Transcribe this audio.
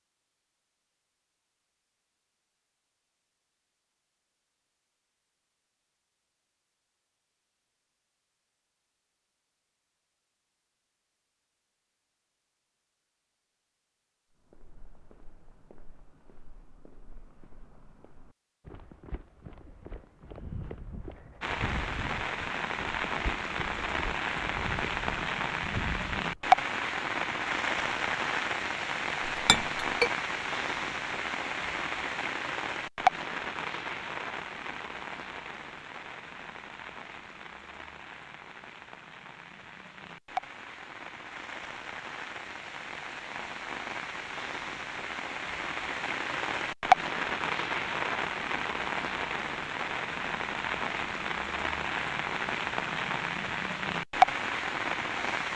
(no speech)